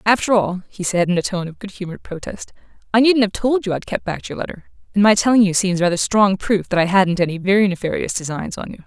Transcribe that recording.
"After all," he said in a tone of good-humored protest, "I needn't have told you I'd kept back your letter, and my telling you seems rather strong proof that I hadn't any very nefarious designs on you."